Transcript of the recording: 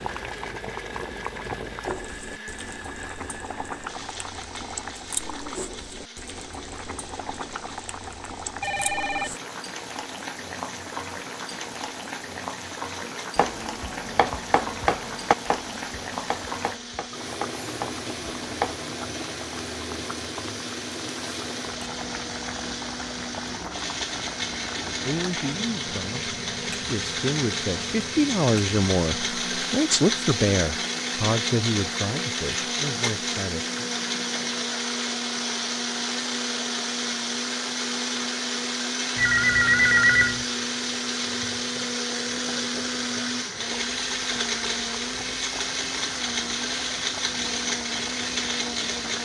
Distinguished at 15 hours or more. Let's look for bear. Todd said he would try the fish. We're excited.